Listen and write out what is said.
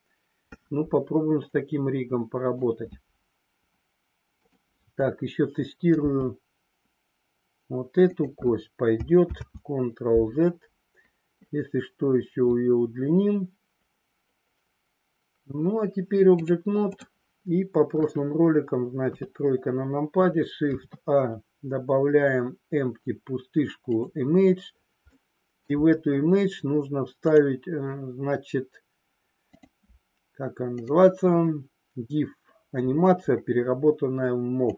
Ну, попробуем с таким ригом поработать. Так, еще тестирую вот эту кость. Пойдет. Ctrl-Z. Если что, еще ее удлиним. Ну, а теперь Object Mode. И по прошлым роликам, значит, тройка на нампаде. Shift-A. Добавляем empty пустышку image. И в эту image нужно вставить, значит, как она называется, GIF. Анимация, переработанная в MOV.